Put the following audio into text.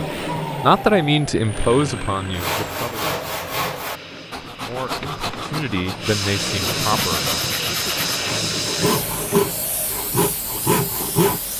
Not that I mean to impose upon you, but probably more opportunity than they seem proper.